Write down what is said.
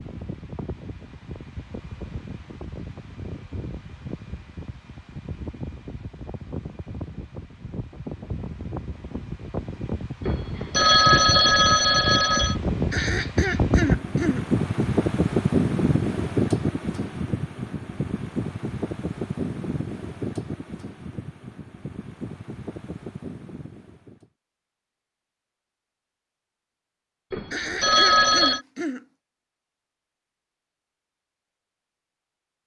(no speech)